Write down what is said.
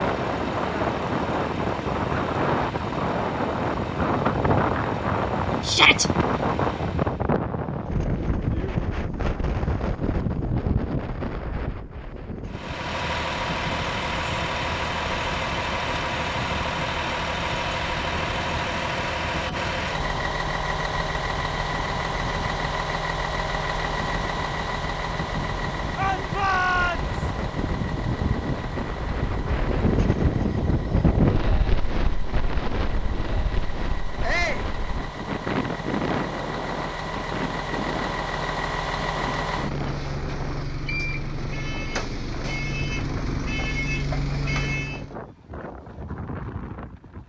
Shit!